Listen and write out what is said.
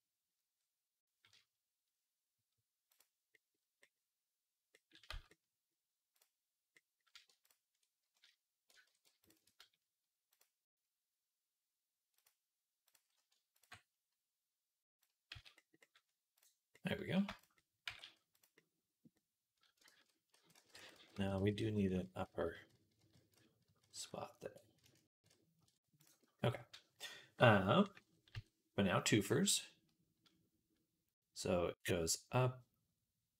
There we go. Now we do need an upper spot there. Okay. But now twofers. So it goes up,